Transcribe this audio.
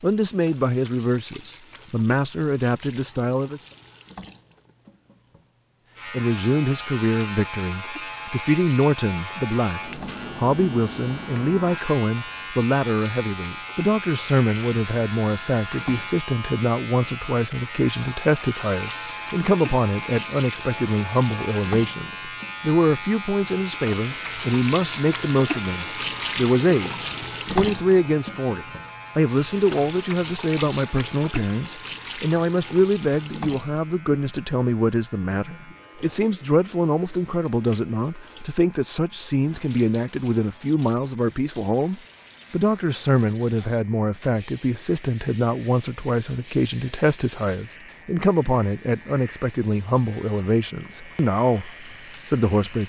Undismayed by his reverses, the master adapted the style of his and resumed his career of victory, defeating Norton, the Black, Hobby Wilson, and Levi Cohen, the latter a heavyweight. The doctor's sermon would have had more effect if the assistant had not once or twice had occasion to test his hire and come upon it at unexpectedly humble elevations. There were a few points in his favor, and he must make the most of them. There was age, 23 against 40. I have listened to all that you have to say about my personal appearance, and now I must really beg that you will have the goodness to tell me what is the matter. It seems dreadful and almost incredible, does it not, to think that such scenes can be enacted within a few miles of our peaceful home? The doctor's sermon would have had more effect if the assistant had not once or twice had occasion to test his hires and come upon it at unexpectedly humble elevations. "Now," said the horsebreaker.